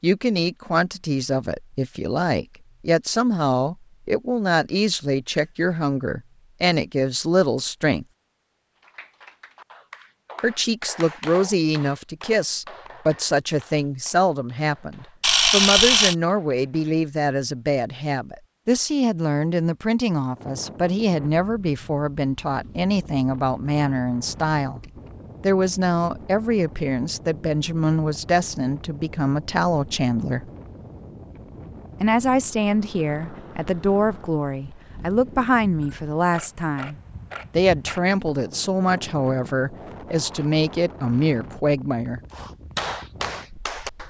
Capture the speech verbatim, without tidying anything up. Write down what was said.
You can eat quantities of it if you like, yet somehow it will not easily check your hunger, and it gives little strength. Her cheeks looked rosy enough to kiss, but such a thing seldom happened, for mothers in Norway believe that is a bad habit. This he had learned in the printing office, but he had never before been taught anything about manner and style. There was now every appearance that Benjamin was destined to become a tallow chandler. And as I stand here at the door of glory, I look behind me for the last time. They had trampled it so much, however, as to make it a mere quagmire.